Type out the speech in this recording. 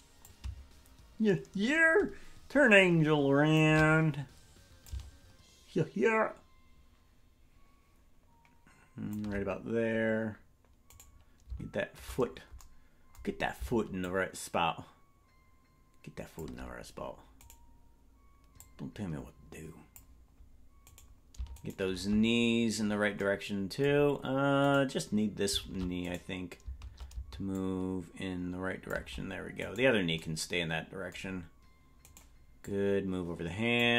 Yeah. Turn Angel around. Yeah. Right about there. Get that foot. Get that foot in the right spot. Get that foot in the right spot. Don't tell me what to do. Get those knees in the right direction too. Just need this knee, I think, to move in the right direction. There we go. The other knee can stay in that direction. Good. Move over the hand.